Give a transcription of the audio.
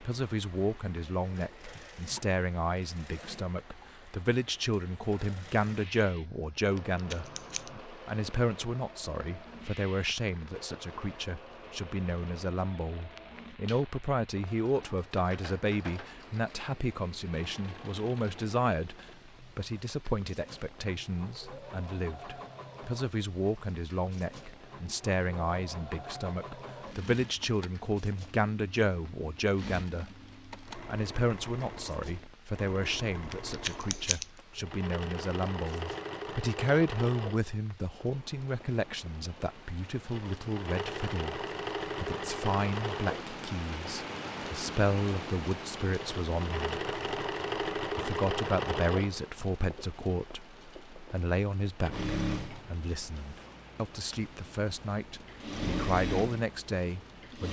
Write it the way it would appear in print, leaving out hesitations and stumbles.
Because of his walk and his long neck and staring eyes and big stomach, the village children called him Gander Joe, or Joe Gander, and his parents were not sorry, for they were ashamed that such a creature should be known as a Lambole. In all propriety he ought to have died as a baby, and that happy consummation was almost desired, but he disappointed expectations and lived. Because of his walk and his long neck and staring eyes and big stomach, the village children called him Gander Joe, or Joe Gander, and his parents were not sorry, for they were ashamed that such a creature should be known as a Lambole. But he carried home with him the haunting recollections of that beautiful little red fiddle, with its fine black keys. The spell of the wood spirits was on him. He forgot about the berries at 4d a quart, and lay on his back and listened. He fell to sleep the first night, and he cried all the next day, when